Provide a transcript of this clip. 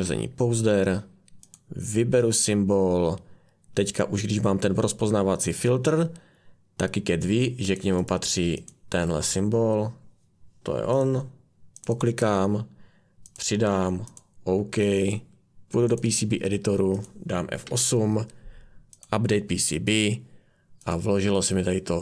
Pouzder, vyberu symbol, teďka už když mám ten rozpoznávací filtr, taky Cat ví, že k němu patří tenhle symbol, to je on, poklikám, přidám, OK, půjdu do PCB editoru, dám F8, update PCB a vložilo se mi tady to